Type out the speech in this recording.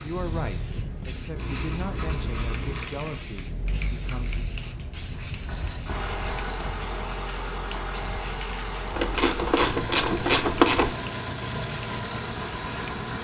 You are right, except you did not mention that this jealousy becomes...